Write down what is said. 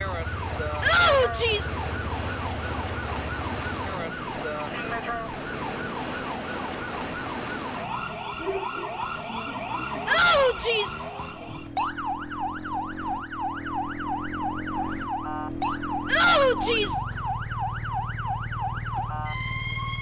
Oh, jeez! Oh, jeez! Oh, jeez!